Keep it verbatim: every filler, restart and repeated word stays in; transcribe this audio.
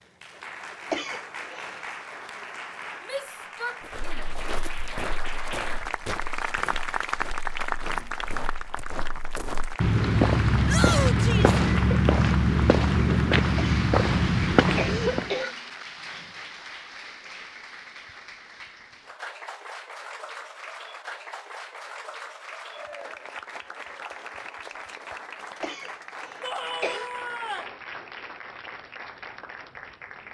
(no speech)